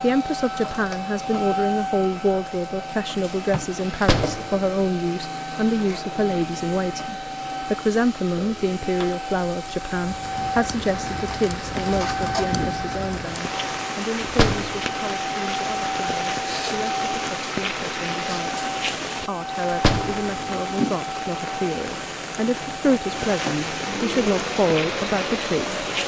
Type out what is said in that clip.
The Empress of Japan has been ordering a whole wardrobe of fashionable dresses in Paris for her own use and the use of her ladies-in-waiting. The chrysanthemum, the imperial flower of Japan, has suggested the tints almost of the Empress's own gown, and in accordance with the colour schemes of other flowers, the rest of the costume has been devised. Art, however, is a matter of result, not a priori, and if the fruit is pleasant, we should not quarrel about the tree.